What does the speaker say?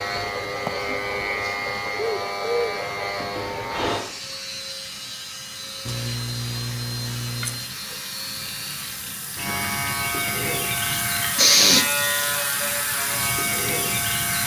(no speech)